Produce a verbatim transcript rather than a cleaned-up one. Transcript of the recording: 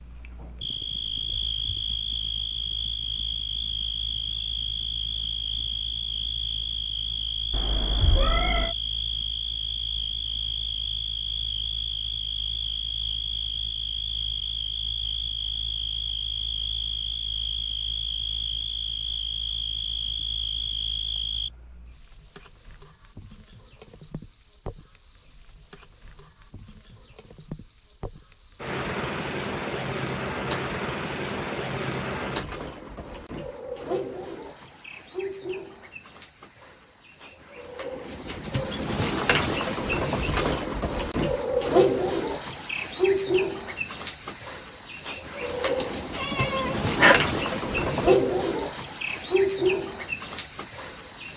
(no speech)